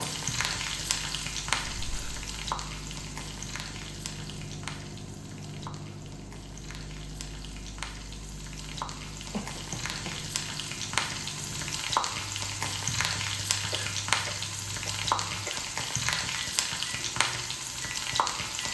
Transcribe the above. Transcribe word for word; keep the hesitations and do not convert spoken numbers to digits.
(no speech)